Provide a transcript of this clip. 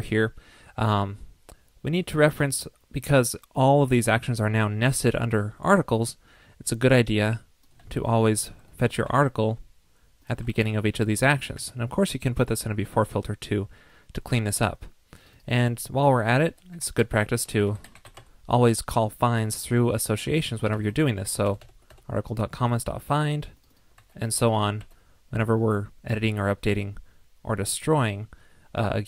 here. We need to reference, because all of these actions are now nested under articles, it's a good idea to always fetch your article at the beginning of each of these actions. And of course you can put this in a before filter too to clean this up. And while we're at it, it's a good practice to always call finds through associations whenever you're doing this. So article.comments.find and so on whenever we're editing or updating or destroying a